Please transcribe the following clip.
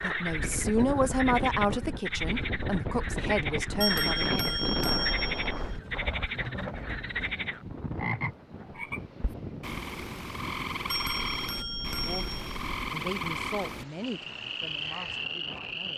But no sooner was her mother out of the kitchen, and the cook's head was turned another way. Water, and gave me salt many times when the master did not know it.